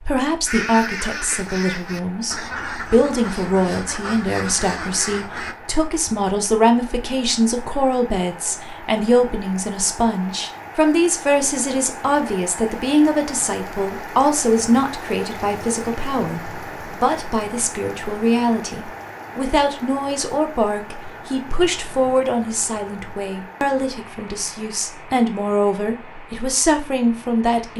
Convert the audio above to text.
Perhaps the architects of the little rooms, building for royalty and aristocracy, took as models the ramifications of coral beds and the openings in a sponge. From these verses it is obvious that the being of a disciple also is not created by physical power, but by the spiritual reality. Without noise or bark, he pushed forward on his silent way, paralytic from disuse, and moreover, it was suffering from that